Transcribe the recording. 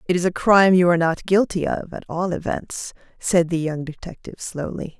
"It is a crime you are not guilty of, at all events," said the young detective slowly.